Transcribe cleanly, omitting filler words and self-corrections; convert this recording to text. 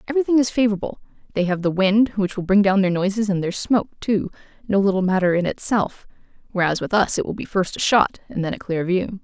Everything is favorable. They have the wind, which will bring down their noises, and their smoke, too, no little matter in itself. Whereas with us, it will be first a shot, and then a clear view.